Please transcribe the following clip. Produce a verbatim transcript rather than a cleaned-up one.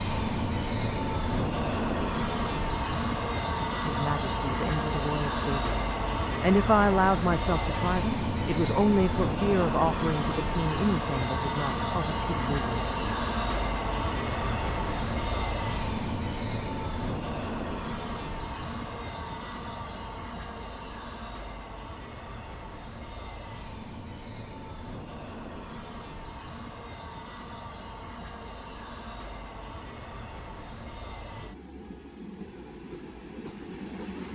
His Majesty to enter the royal stables, and if I allowed myself to try them, it was only for fear of offering to the king anything that was not positively good.